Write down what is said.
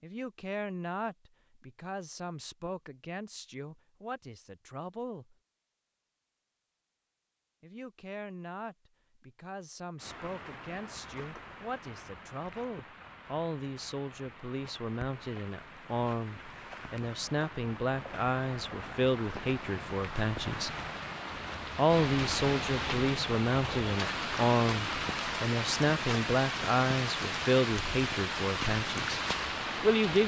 If you care not, because some spoke against you, what is the trouble? If you care not, because some spoke against you, what is the trouble? All these soldier police were mounted and armed, and their snapping black eyes were filled with hatred for Apaches. All these soldier police were mounted and armed, and their snapping black eyes were filled with hatred for Apaches. Will you give